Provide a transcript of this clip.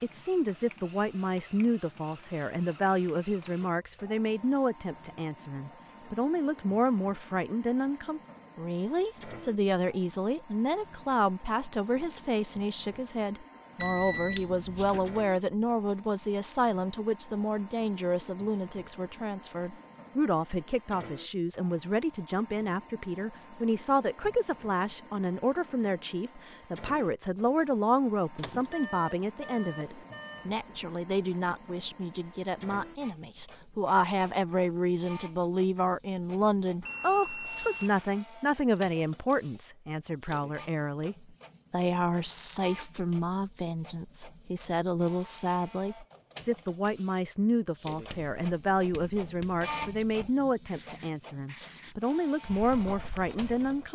It seemed as if the white mice knew the false hare and the value of his remarks, for they made no attempt to answer him, but only looked more and more frightened and uncomfortable. "Really?" said the other easily, and then a cloud passed over his face and he shook his head. Moreover, he was well aware that Norwood was the asylum to which the more dangerous of lunatics were transferred. Rudolph had kicked off his shoes and was ready to jump in after Peter when he saw that, quick as a flash, on an order from their chief, the pirates had lowered a long rope with something bobbing at the end of it. "Naturally, they do not wish me to get at my enemies, who I have every reason to believe are in London." "Oh, 'twas nothing of any importance," answered Prowler airily. "They are safe from my vengeance," he said a little sadly. As if the white mice knew the false hare and the value of his remarks, for they made no attempt to answer him, but only looked more and more frightened and uncomfortable.